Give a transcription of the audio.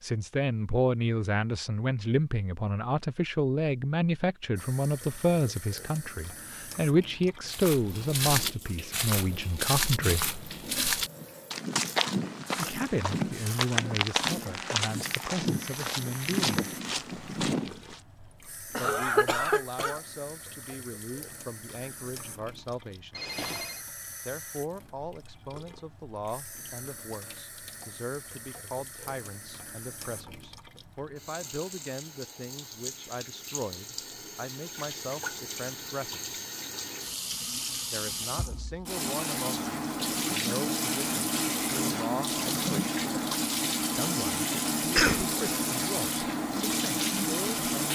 Since then, poor Niels Andersen went limping upon an artificial leg manufactured from one of the furs of his country, and which he extolled as a masterpiece of Norwegian carpentry. The cabin, the only one they discovered, announced the presence of a human being. But we will not allow ourselves to be removed from the anchorage of our salvation. Therefore, all exponents of the law and of works deserve to be called tyrants and oppressors. For if I build again the things which I destroyed, I make myself the transgressor. There is not a single one among you who knows the difference between law and grace. Someone is Christian law.